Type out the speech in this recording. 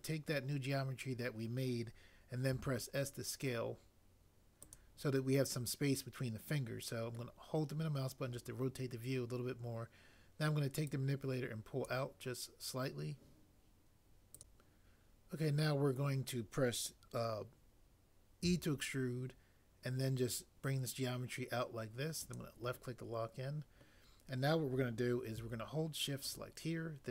take that new geometry that we made and then press S to scale so that we have some space between the fingers. So I'm going to hold them in a mouse button just to rotate the view a little bit more. Now I'm going to take the manipulator and pull out just slightly. Okay, now we're going to press E to extrude and then just bring this geometry out like this. I'm going to left click to lock in. And now what we're going to do is we're going to hold shift select here.